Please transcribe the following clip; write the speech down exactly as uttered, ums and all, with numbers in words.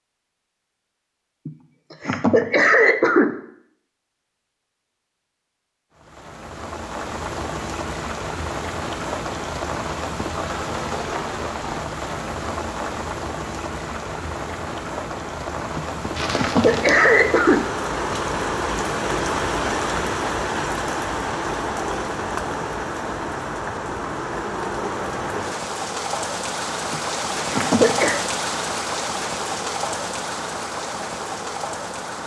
(no speech)